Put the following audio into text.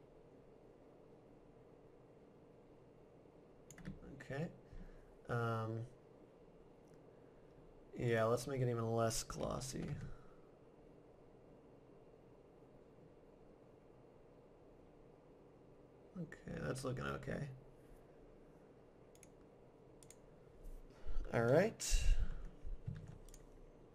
Okay. Yeah, let's make it even less glossy. Okay, that's looking okay. All right.